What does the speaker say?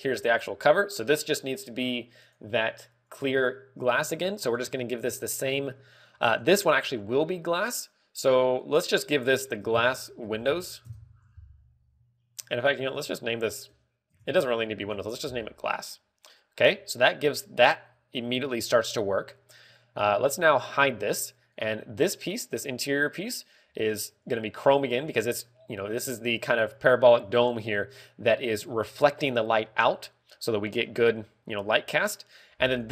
Here's the actual cover. So this just needs to be that clear glass again. So we're just going to give this the same. This one actually will be glass. So let's just give this the glass windows. And in fact, let's just name this. It doesn't really need to be windows. Let's just name it glass. Okay, so that immediately starts to work. Let's now hide this. And this piece, this interior piece, is going to be chrome again because it's, this is the kind of parabolic dome here that is reflecting the light out so that we get good, light cast. And then